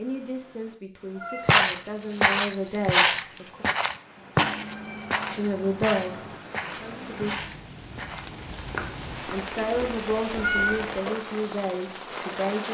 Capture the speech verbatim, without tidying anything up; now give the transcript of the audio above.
Any distance between six and a dozen miles a day, according of the dog, supposed to be. And scales are brought into use every few days to gauge